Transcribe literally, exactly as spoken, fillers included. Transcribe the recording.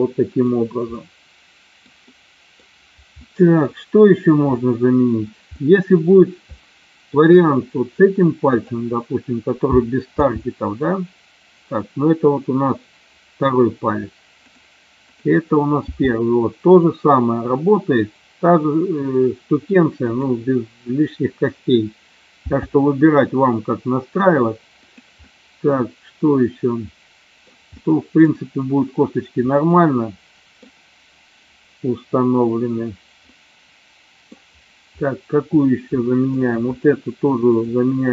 Вот таким образом. Так, что еще можно заменить? Если будет вариант вот с этим пальцем, допустим, который без таргетов, да? Так, ну это вот у нас второй палец. Это у нас первый. Вот то же самое работает. Та же э, штукенция, ну без лишних костей. Так что выбирать вам, как настраивать. Так, что еще? То в принципе будут косточки нормально установлены. Так, какую еще заменяем? Вот эту тоже заменяем.